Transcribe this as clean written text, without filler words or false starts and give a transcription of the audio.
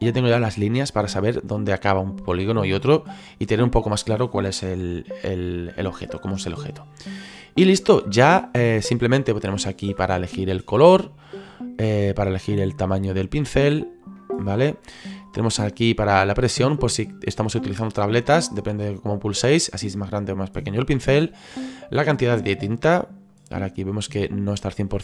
Y ya tengo ya las líneas para saber dónde acaba un polígono y otro y tener un poco más claro cuál es el objeto, cómo es el objeto. Y listo, ya simplemente tenemos aquí para elegir el color, para elegir el tamaño del pincel, ¿vale? Tenemos aquí para la presión, por si estamos utilizando tabletas, depende de cómo pulséis, así es más grande o más pequeño el pincel. La cantidad de tinta, ahora aquí vemos que no está al 100%.